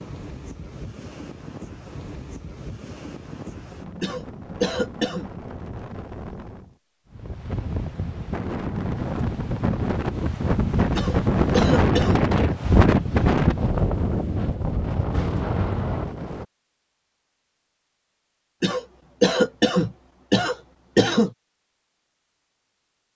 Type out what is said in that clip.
(no speech)